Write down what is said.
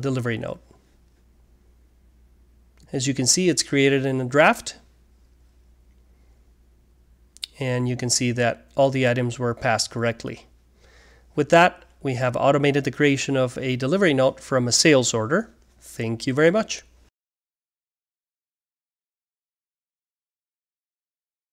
delivery note. As you can see, it's created in a draft, and you can see that all the items were passed correctly. With that, we have automated the creation of a delivery note from a sales order. Thank you very much.